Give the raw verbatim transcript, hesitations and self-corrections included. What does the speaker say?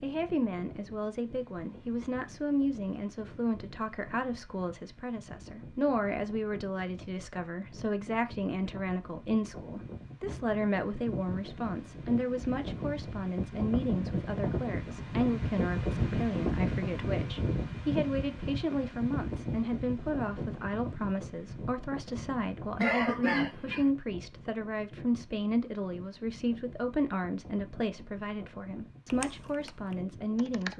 A heavy man as well as a big one, he was not so amusing and so fluent to talk her out of school as his predecessor, nor, as we were delighted to discover, so exacting and tyrannical in school. This letter met with a warm response, and there was much correspondence and meetings with other clerics, Anglican or Episcopalian, I forget which. He had waited patiently for months, and had been put off with idle promises, or thrust aside, while every pushing priest that arrived from Spain and Italy was received with open arms and a place provided for him. Much correspondence and meetings